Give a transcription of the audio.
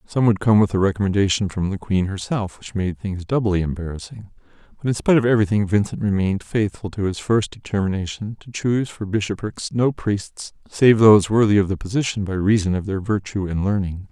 Some would come with a recommendation from the Queen herself, which made things doubly embarrassing. But in spite of everything, Vincent remained faithful to his first determination to choose for bishoprics no priests save those worthy of the position by reason of their virtue and learning.